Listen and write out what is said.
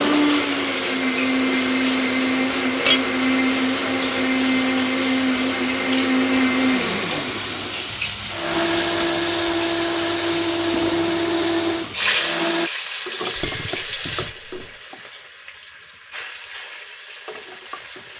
(no speech)